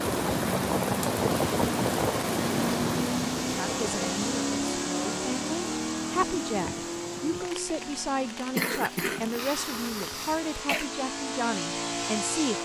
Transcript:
Happy Jack, you go sit beside Johnny Chuck, and the rest of you look hard at Happy Jack and Johnny and see if